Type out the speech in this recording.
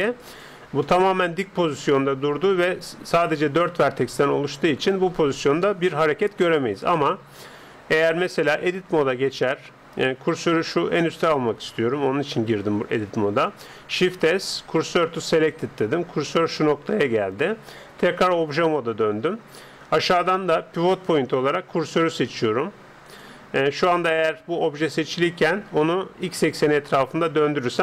Bu tamamen dik pozisyonda durdu ve sadece 4 verteksten oluştuğu için bu pozisyonda bir hareket göremeyiz. Ama eğer mesela edit moda geçer, yani kursörü şu en üste almak istiyorum. Onun için girdim bu edit moda. Shift S, kursör to selected dedim. Kursör şu noktaya geldi. Tekrar obje moda döndüm. Aşağıdan da pivot point olarak kursörü seçiyorum. Şu anda eğer bu obje seçiliyken onu x ekseni etrafında döndürürsem